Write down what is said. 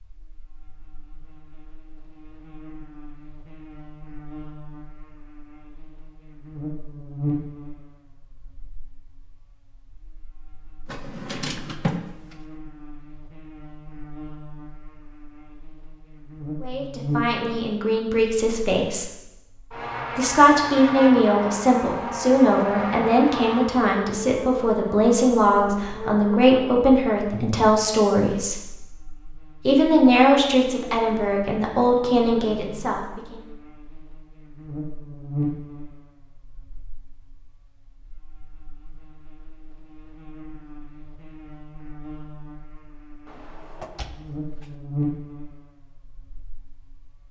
Waved defiantly and Green breaks his face. The Scotch evening meal was simple, soon over, and then came the time to sit before the blazing logs on the great open hearth and tell stories. Even the narrow streets of Edinburgh and the old Canongate itself became